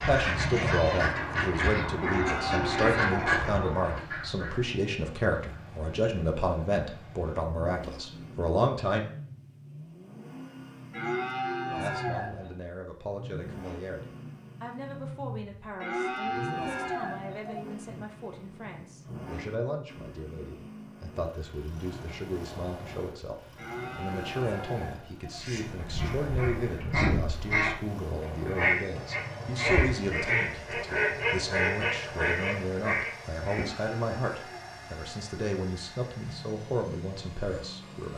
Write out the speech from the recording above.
Passion stood for all that. He was ready to believe that some startlingly profound remark, some appreciation of character, or a judgment upon an event bordered on miraculous. For a long time, that smile had an air of apologetic familiarity. I've never before been at Paris, and it is the first time I have ever even set my foot in France. Where should I lunch, my dear lady? I thought this would induce the sugary smile to show itself. In the mature Antonia, he could see with an extraordinary vividness the austere schoolgirl of the earlier days. He was so easy of attainment, this man which, whether known or not, I have always had in my heart, ever since the day when you snubbed me so horribly once in Paris.